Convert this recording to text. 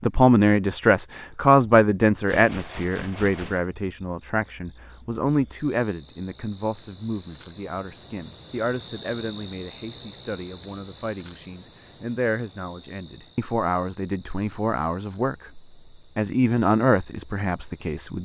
The pulmonary distress caused by the denser atmosphere and greater gravitational attraction was only too evident in the convulsive movements of the outer skin. The artist had evidently made a hasty study of one of the fighting machines, and there his knowledge ended. 24 hours they did 24 hours of work, as even on Earth is perhaps the case with